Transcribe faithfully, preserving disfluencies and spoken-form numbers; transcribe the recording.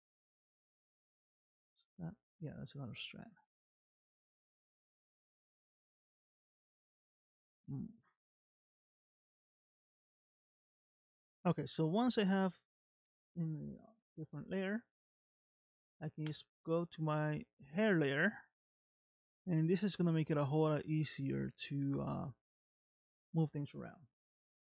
Is that, yeah, that's another strand. Mm. Okay, so once I have in a different layer, I can just go to my hair layer, and this is going to make it a whole lot easier to uh, move things around.